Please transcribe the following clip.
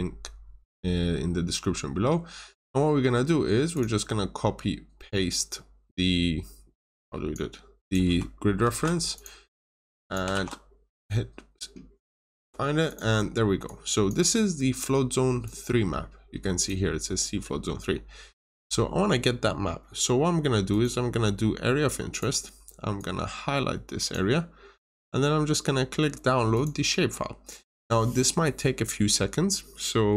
link in the description below. And what we're gonna do is we're just gonna copy paste the the grid reference and hit find it, and there we go. So this is the flood zone 3 map. You can see here it says C flood zone 3. So I want to get that map. So what I'm gonna do is I'm gonna do area of interest. I'm gonna highlight this area, and then I'm just gonna click download the shapefile. Now this might take a few seconds, so